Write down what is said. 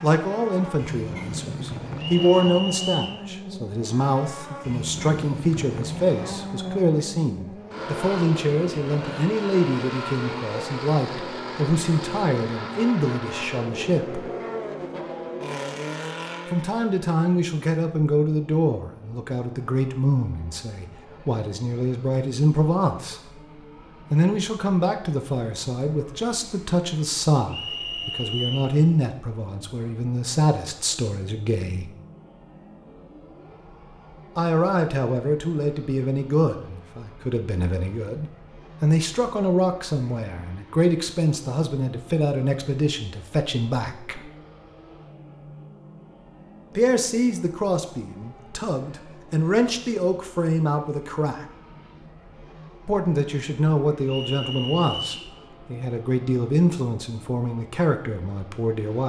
Like all infantry officers, he wore no mustache, so that his mouth, the most striking feature of his face, was clearly seen. The folding chairs he lent to any lady that he came across and liked, or who seemed tired and invalidish on the ship. From time to time we shall get up and go to the door and look out at the great moon and say, "Why, it is nearly as bright as in Provence." And then we shall come back to the fireside with just the touch of a sigh, because we are not in that Provence where even the saddest stories are gay. I arrived, however, too late to be of any good, if I could have been of any good, and they struck on a rock somewhere, and at great expense the husband had to fit out an expedition to fetch him back. Pierre seized the crossbeam, tugged, and wrenched the oak frame out with a crack. Important that you should know what the old gentleman was. He had a great deal of influence in forming the character of my poor dear wife.